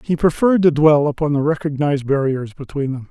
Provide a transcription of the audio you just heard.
He preferred to dwell upon the recognized barriers between them.